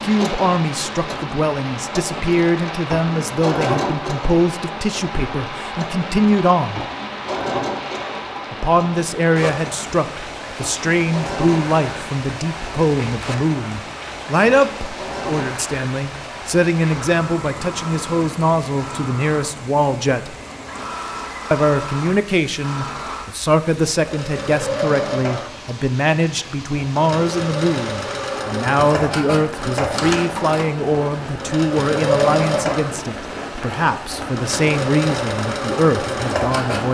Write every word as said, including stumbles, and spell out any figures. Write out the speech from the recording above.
Cube armies struck the dwellings, disappeared into them as though they had been composed of tissue paper, and continued on. Upon this area had struck the strange blue light from the deep cone of the moon. "Light up!" ordered Stanley, setting an example by touching his hose nozzle to the nearest wall jet. However, communication, if Sarka the Second had guessed correctly, had been managed between Mars and the moon, and now that the Earth was a free-flying orb, the two were in alliance against it, perhaps for the same reason that the Earth had gone away.